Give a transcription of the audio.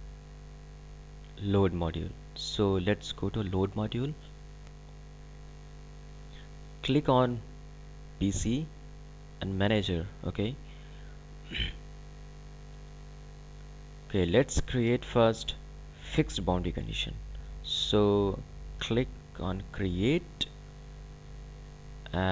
load module. So let's go to load module, click on PC and manager. Okay, let's create first fixed boundary condition. So click on create